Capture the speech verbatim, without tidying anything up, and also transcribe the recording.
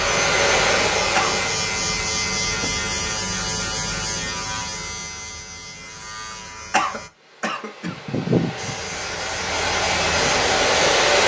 (no speech)